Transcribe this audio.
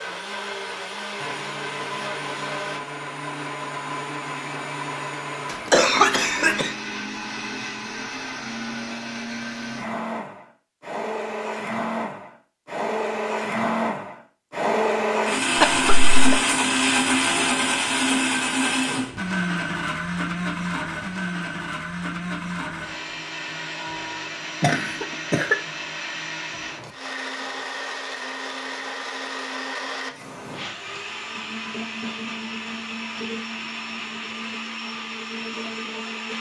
(no speech)